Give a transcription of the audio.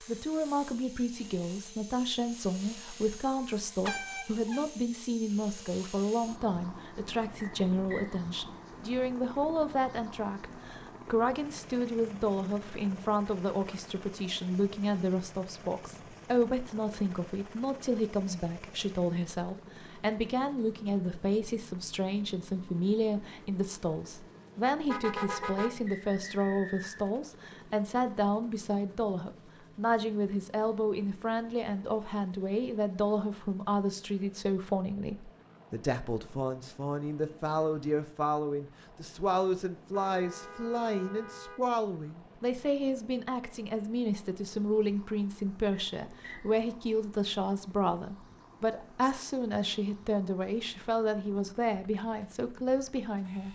The two remarkably pretty girls, Natasha and Sonia, with Count Rostov, who had not been seen in Moscow for a long time, attracted general attention. During the whole of that entr'acte Kurágin stood with Dólokhov in front of the orchestra partition, looking at the Rostóvs' box. "Oh, better not think of it, not till he comes back," she told herself, and began looking at the faces, some strange and some familiar, in the stalls. Then he took his place in the first row of the stalls and sat down beside Dólokhov, nudging with his elbow in a friendly and off-hand way that Dólokhov whom others treated so fawningly. "The dappled fawns fawning, the fallow deer following, the swallows and flies flying and swallowing." They say he has been acting as minister to some ruling prince in Persia, where he killed the Shah's brother. But as soon as she had turned away she felt that he was there, behind, so close behind her,